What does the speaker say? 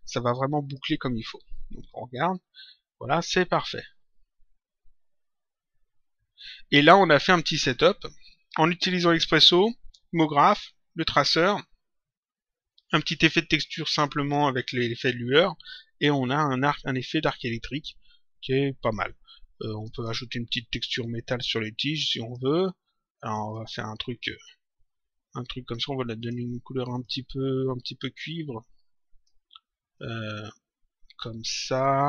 ça va vraiment boucler comme il faut. Donc on regarde, voilà, c'est parfait. Et là on a fait un petit setup en utilisant Expresso, Mograph, le traceur, un petit effet de texture simplement avec l'effet de lueur, et on a un effet d'arc électrique qui est pas mal. On peut ajouter une petite texture métal sur les tiges si on veut. Alors on va faire un truc comme ça, on va lui donner une couleur un petit peu cuivre, comme ça.